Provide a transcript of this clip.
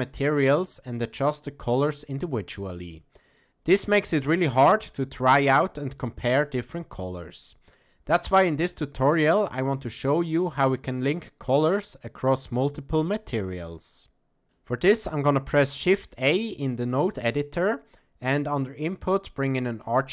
materials and adjust the colors individually. This makes it really hard to try out and compare different colors. That's why in this tutorial I want to show you how we can link colors across multiple materials. For this I'm gonna press Shift A in the node editor and under input bring in an RGB